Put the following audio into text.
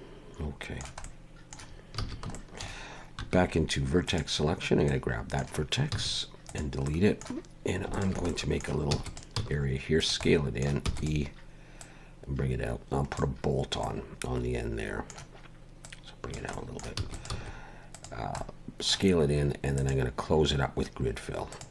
Okay. Back into vertex selection. I'm going to grab that vertex and delete it. And I'm going to make a little area here, scale it in, E, and bring it out. I'll put a bolt on the end there. So bring it out a little bit. Scale it in, and then I'm going to close it up with grid fill.